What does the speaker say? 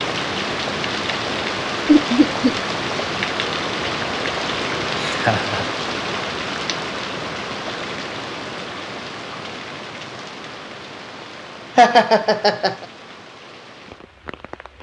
Hahaha.